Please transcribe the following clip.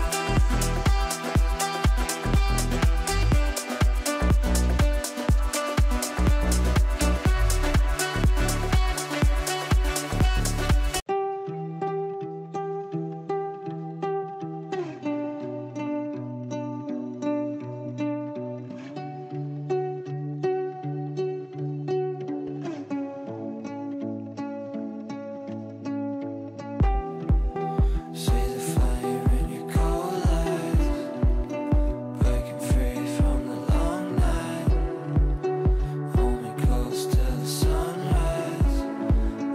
(no speech)